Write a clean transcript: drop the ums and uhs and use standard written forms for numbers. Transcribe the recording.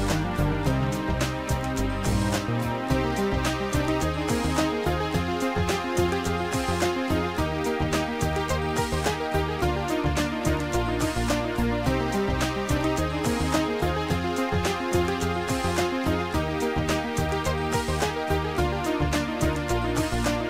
(no speech)